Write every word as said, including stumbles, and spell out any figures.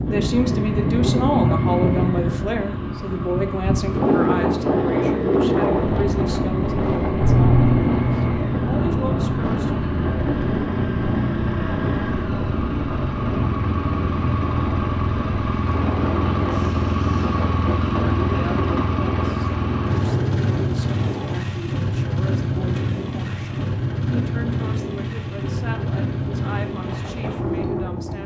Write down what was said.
There seems to be the deuce and all in the hollow done by the flare, said the boy, glancing from her eyes to the brazier, which had a grisly skeleton on its eyes. All is well dispersed. He turned towards the wicket, but the satellite, with his eye upon his chief, remained dumb, standing.